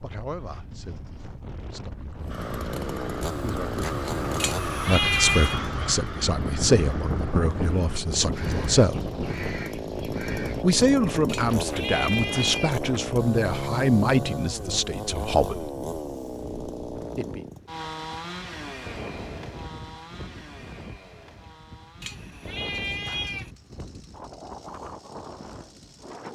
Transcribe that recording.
But however, said stopping. Nothing spread except beside me sail on the parochial officer's sunken cell. We sailed from Amsterdam with dispatches from their high mightiness the States of Holland.